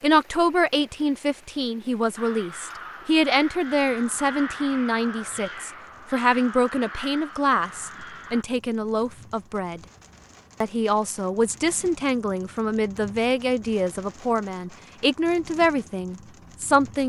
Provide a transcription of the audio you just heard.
In October 1815, he was released. He had entered there in 1796 for having broken a pane of glass and taken a loaf of bread. That he also was disentangling from amid the vague ideas of a poor man, ignorant of everything, something